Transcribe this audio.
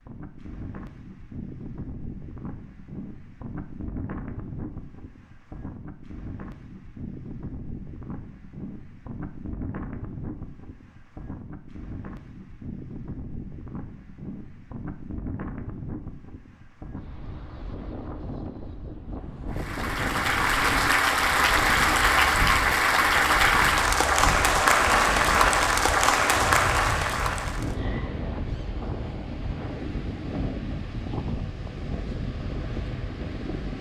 (no speech)